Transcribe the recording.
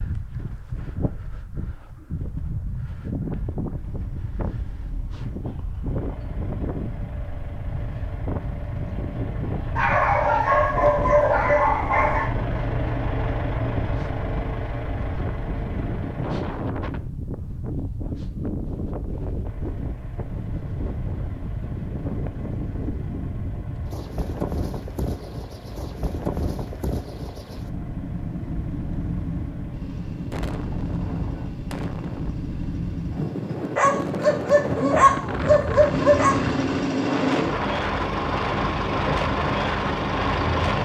(no speech)